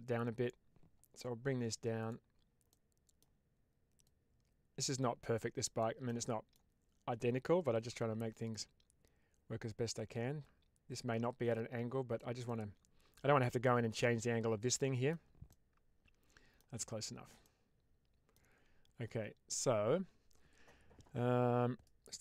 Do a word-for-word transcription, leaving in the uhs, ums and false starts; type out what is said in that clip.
down a bit. So I'll bring this down. This is not perfect, this bike. I mean, it's not identical, but I'm just trying to make things work as best I can. This may not be at an angle, but I just want to, I don't want to have to go in and change the angle of this thing here. That's close enough. Okay, so um, let's